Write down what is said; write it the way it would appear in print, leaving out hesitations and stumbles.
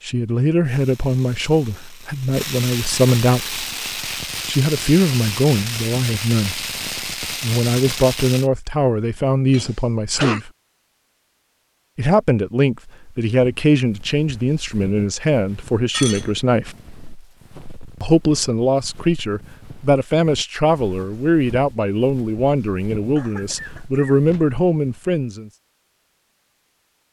She had laid her head upon my shoulder at night when I was summoned out. She had a fear of my going, though I had none. And when I was brought to the North Tower, they found these upon my sleeve. It happened at length that he had occasion to change the instrument in his hand for his shoemaker's knife. A hopeless and lost creature, that a famished traveler, wearied out by lonely wandering in a wilderness, would have remembered home and friends and